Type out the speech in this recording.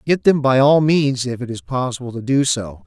Get them by all means if it is possible to do so.